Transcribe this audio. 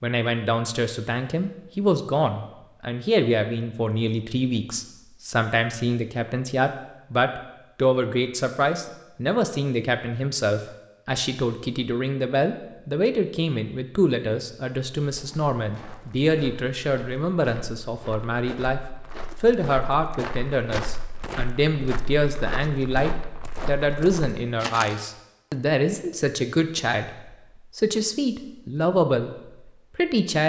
When I went downstairs to thank him, he was gone, and here we have been for nearly 3 weeks, sometimes seeing the captain's yacht, but, to our great surprise, never seeing the captain himself. As she told Kitty to ring the bell, the waiter came in with 2 letters addressed to Mrs. Norman. Dearly treasured remembrances of her married life filled her heart with tenderness, and dimmed with tears the angry light that had risen in her eyes. There isn't such a good child, such a sweet, lovable, pretty child